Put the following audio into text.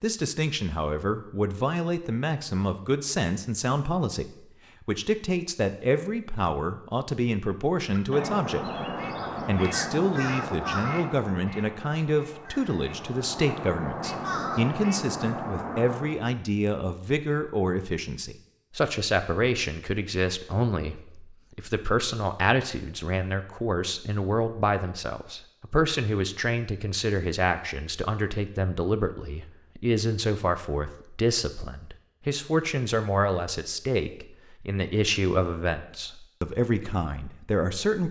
This distinction, however, would violate the maxim of good sense and sound policy, which dictates that every power ought to be in proportion to its object, and would still leave the general government in a kind of tutelage to the state governments, inconsistent with every idea of vigor or efficiency. Such a separation could exist only if the personal attitudes ran their course in a world by themselves. A person who is trained to consider his actions, to undertake them deliberately, is in so far forth disciplined. His fortunes are more or less at stake in the issue of events. Of every kind, there are certain